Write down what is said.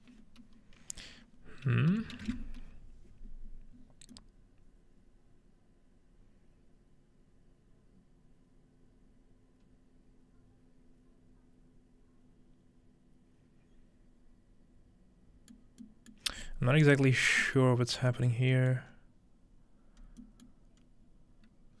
I'm not exactly sure what's happening here.